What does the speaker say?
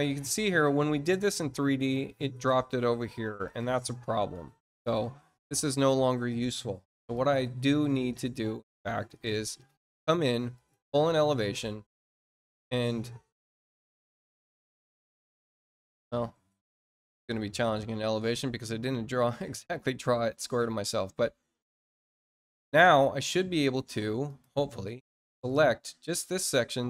You can see here, when we did this in 3D, it dropped it over here, and that's a problem. So this is no longer useful. So what I do need to do, in fact, is come in, pull an elevation, and well, it's going to be challenging in elevation because I didn't exactly draw it square to myself. But now I should be able to, hopefully, select just this section